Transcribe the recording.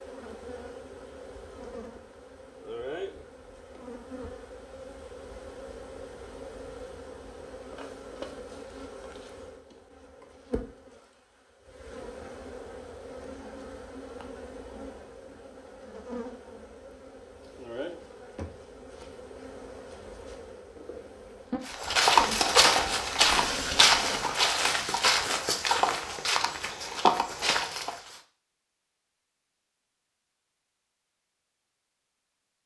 Alright.